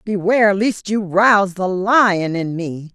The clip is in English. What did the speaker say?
Beware lest you rouse the lion in me.